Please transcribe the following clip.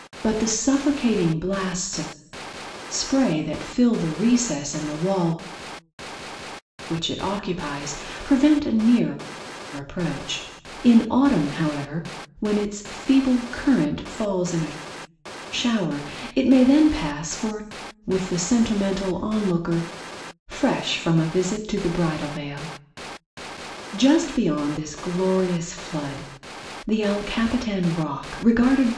but the suffocating blasts of spray that fill the recess in the wall which it occupies prevent a near approach. In autumn, however, when its feeble current falls in a shower, it may then pass for, with the sentimental onlooker, fresh from a visit to the bridal veil. Just beyond this glorious flood, the El Capitan Rock, regarded